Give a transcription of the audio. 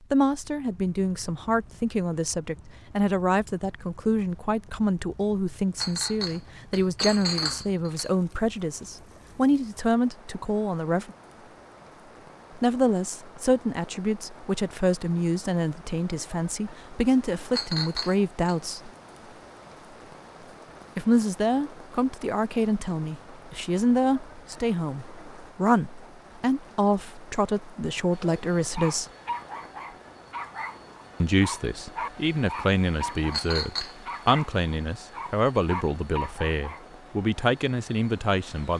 The master had been doing some hard thinking on this subject, and had arrived at that conclusion quite common to all who think sincerely, that he was generally the slave of his own prejudices, when he determined to call on the Reverend. Nevertheless, certain attributes, which had first amused and entertained his fancy, began to afflict him with grave doubts. "If Miss is there, come to the arcade and tell me. If she isn't there, stay home. Run!" And off trotted the short-legged Aristides. Induce this, even if cleanliness be observed. Uncleanliness, however liberal the bill of fare, will be taken as an invitation by